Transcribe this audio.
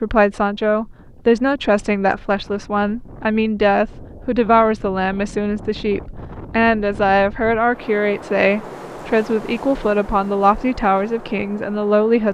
replied Sancho. "There's no trusting that fleshless one, I mean Death, who devours the lamb as soon as the sheep, and, as I have heard our curate say, treads with equal foot upon the lofty towers of kings and the lowly huts